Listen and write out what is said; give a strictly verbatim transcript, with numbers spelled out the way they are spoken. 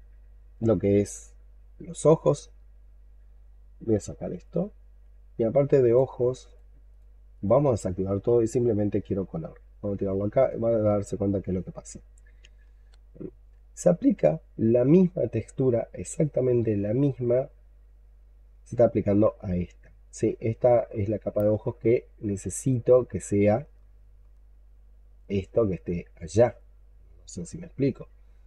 lo que es los ojos. Voy a sacar esto. Y aparte de ojos, vamos a desactivar todo y simplemente quiero color. Vamos a tirarlo acá y van a darse cuenta qué es lo que pasa. Se aplica la misma textura, exactamente la misma, se está aplicando a esta. ¿Sí? Esta es la capa de ojos que necesito que sea esto que esté allá. No sé si me explico.